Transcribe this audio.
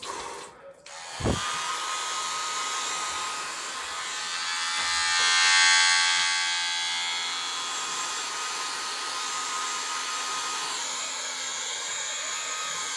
(no speech)